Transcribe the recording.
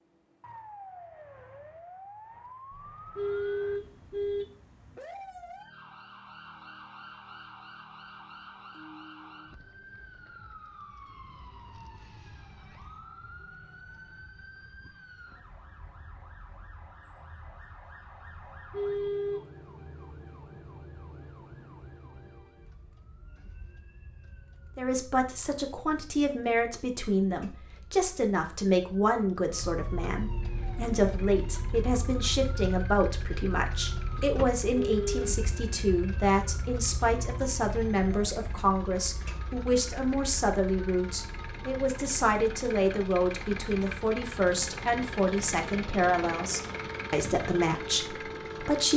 There is but such a quantity of merit between them, just enough to make one good sort of man, and of late it has been shifting about pretty much. It was in 1862 that, in spite of the Southern members of Congress who wished a more southerly route, it was decided to lay the road between the 41st and 42nd parallels at the match. But she